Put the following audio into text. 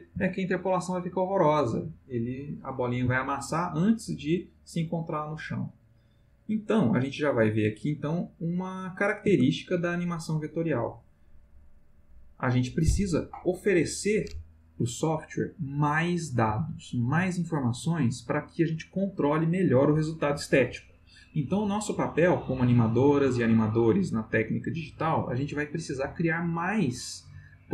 é que a interpolação vai ficar horrorosa. A bolinha vai amassar antes de se encontrar no chão. Então, a gente já vai ver aqui então, uma característica da animação vetorial. A gente precisa oferecer para o software mais dados, mais informações para que a gente controle melhor o resultado estético. Então, o nosso papel como animadoras e animadores na técnica digital, a gente vai precisar criar mais